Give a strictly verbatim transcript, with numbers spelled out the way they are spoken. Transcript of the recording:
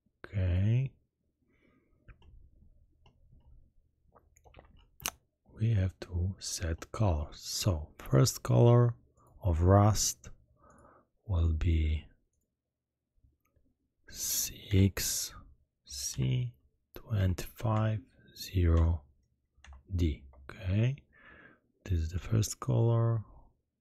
Okay. We have to set colors. So first color of Rust will be C X C two five zero D. Okay, this is the first color.